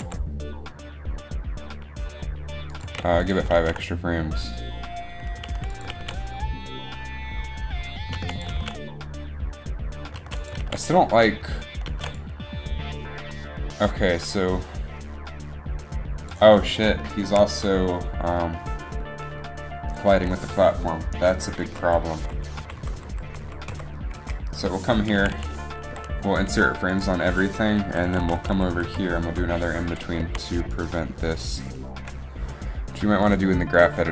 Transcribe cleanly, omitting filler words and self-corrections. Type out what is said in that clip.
Give it 5 extra frames. I still don't like... Okay, so... Oh shit, he's also colliding with the platform. That's a big problem. So we'll come here, we'll insert frames on everything, and then we'll come over here and we'll do another in between to prevent this. Which you might want to do in the graph editor.